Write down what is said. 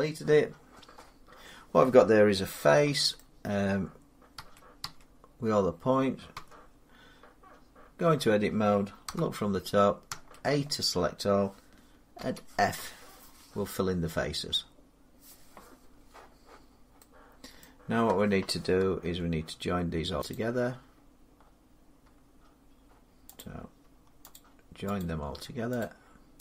Deleted it. What I've got there is a face with all the points. Go into edit mode, look from the top, A to select all, and F will fill in the faces. Now what we need to do is we need to join these all together. So join them all together.